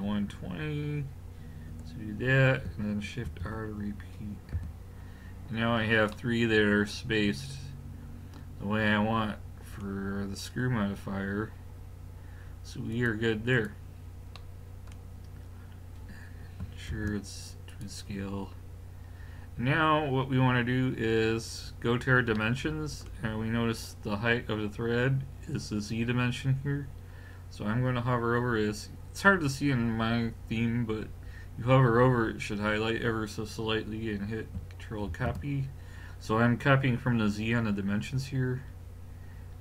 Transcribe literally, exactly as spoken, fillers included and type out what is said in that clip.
one twenty. So do that, and then Shift R to repeat. And now I have three that are spaced the way I want for the screw modifier. So we are good there. Sure, it's to scale. Now what we want to do is go to our dimensions, and we notice the height of the thread is the Z dimension here. So I'm going to hover over this. It's hard to see in my theme, but you hover over it, should highlight ever so slightly, and hit Control Copy. So I'm copying from the Z on the dimensions here.